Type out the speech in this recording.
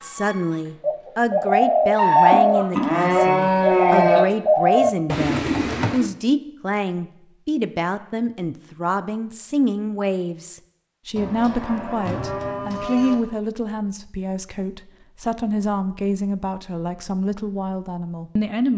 Suddenly, a great bell rang in the castle, a great brazen bell, whose deep clang beat about them in throbbing, singing waves. She had now become quiet, and clinging with her little hands to Pierre's coat, sat on his arm gazing about her like some little wild animal. And the animal